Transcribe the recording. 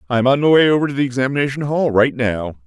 I'm on my way over to the examination hall right now.